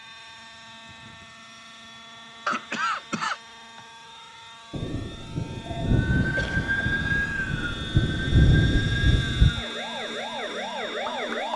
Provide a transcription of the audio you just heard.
(no speech)